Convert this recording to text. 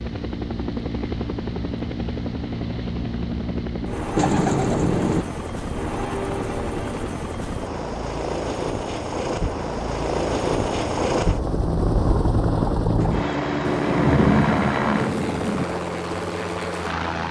(no speech)